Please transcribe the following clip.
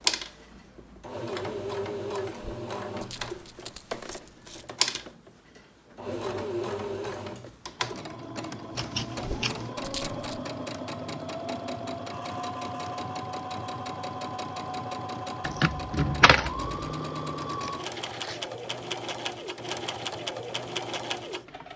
(no speech)